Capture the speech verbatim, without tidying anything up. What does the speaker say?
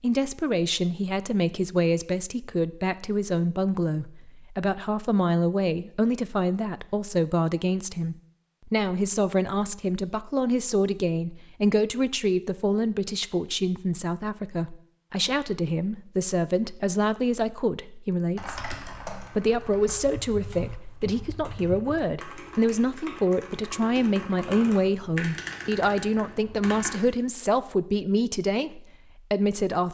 In desperation, he had to make his way as best he could back to his own bungalow, about half a mile away, only to find that also barred against him. Now his sovereign asked him to buckle on his sword again and go to retrieve the fallen British fortunes in South Africa. I shouted to him, the servant, as loudly as I could, he relates. But the uproar was so terrific that he could not hear a word, and there was nothing for it but to try and make my own way home. Indeed, I do not think that Master Hood himself would beat me today, admitted Arthur